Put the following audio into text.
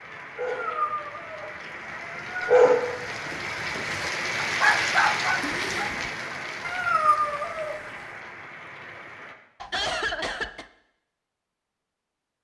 (no speech)